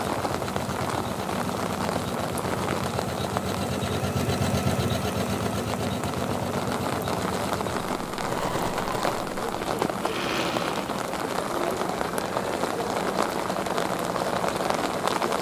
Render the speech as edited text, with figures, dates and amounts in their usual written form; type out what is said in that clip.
(no speech)